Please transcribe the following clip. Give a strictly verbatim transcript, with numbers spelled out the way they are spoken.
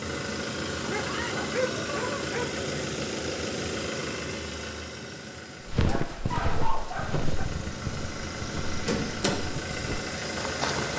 (no speech)